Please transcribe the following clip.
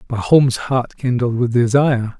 Pahom's heart kindled with desire.